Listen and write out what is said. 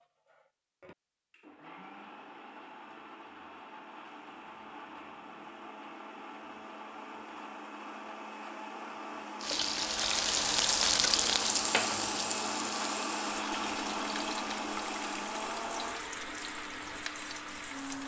(no speech)